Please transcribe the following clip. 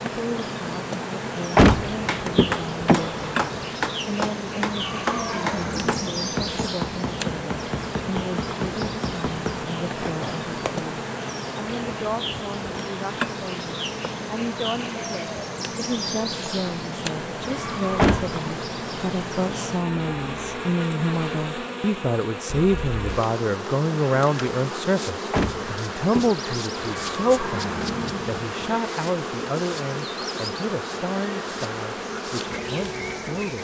People have more experience with AI, and efficiently using tools like the documenter and was able to find and withdraw everything. And when the job found to be rationalizing and turning clear, it was just where he said, just where he said it, that I felt some release. I mean, humaga. He thought it would save him the bother of going around the Earth's surface, and he tumbled through the tube so fast that he shot out at the other end and hit a starry sky which was exploding.